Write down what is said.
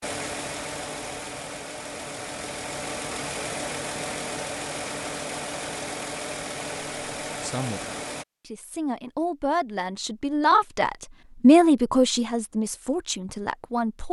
Singer in all Birdland should be laughed at, merely because she has the misfortune to lack one poor